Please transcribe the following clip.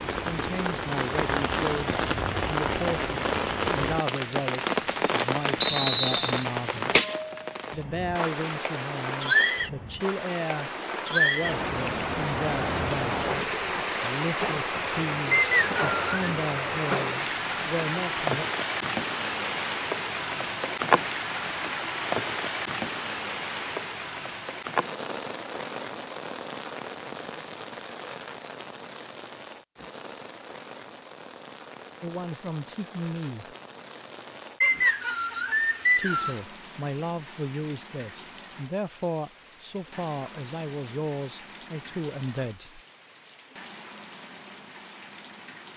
contains my wedding clothes and the portraits and other relics of my father and mother. The bare wintry morning, the chill air were welcome in their severity. The leafless trees, the somber hills were not the one from seeking me. Tito, my love for you is dead, and therefore, so far as I was yours, I too am dead.